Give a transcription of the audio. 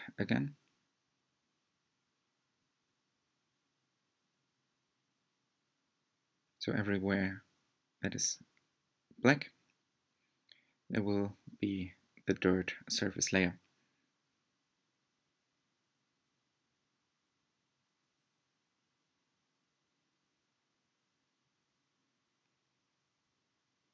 again. So everywhere that is black, there will be the dirt surface layer.